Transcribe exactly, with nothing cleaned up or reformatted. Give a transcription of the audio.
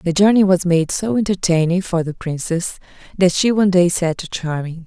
The journey was made so entertaining for the princess that she one day said to Charming,